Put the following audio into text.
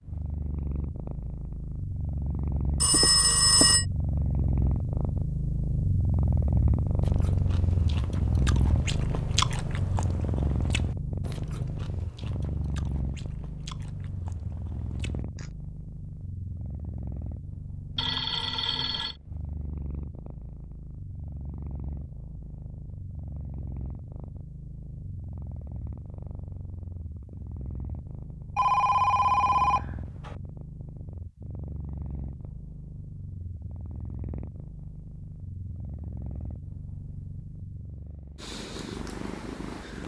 (no speech)